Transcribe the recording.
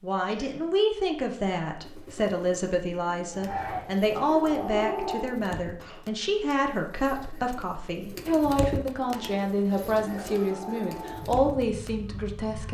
"Why didn't we think of that?" said Elizabeth Eliza, and they all went back to their mother, and she had her cup of coffee. Her life in the country and in her present serious mood always seemed grotesque